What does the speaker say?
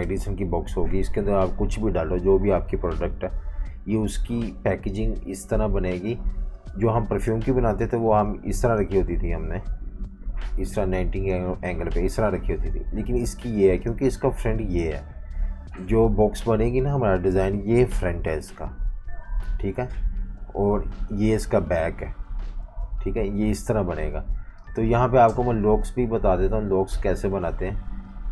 Medicine की box होगी, इसके अंदर आप कुछ भी डालो, जो भी आपकी प्रोडक्ट है, ये उसकी पैकेजिंग इस तरह बनेगी। जो हम परफ्यूम की बनाते थे वो हम इस तरह रखी होती थी, हमने इस तरह 90 एंगल पे इस तरह रखी होती थी। लेकिन इसकी ये है, क्योंकि इसका फ्रंट ये है, जो बॉक्स बनेगी ना हमारा डिज़ाइन, ये फ्रंट है इसका, ठीक है, और ये इसका बैक है, ठीक है, ये इस तरह बनेगा। तो यहाँ पे आपको मैं लॉक्स भी बता देता हूँ, लॉक्स कैसे बनाते हैं।